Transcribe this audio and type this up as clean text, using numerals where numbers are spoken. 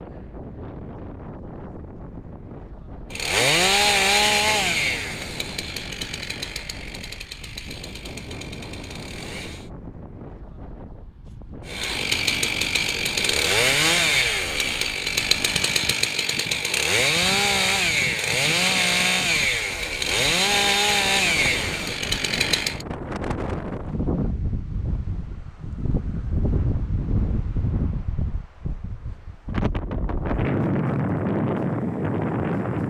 (no speech)